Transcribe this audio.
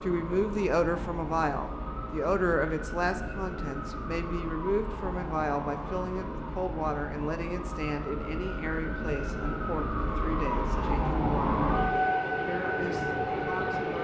To remove the odor from a vial. The odor of its last contents may be removed from a vial by filling it with cold water and letting it stand in any airy place uncorked for 3 days, changing the water. Here is the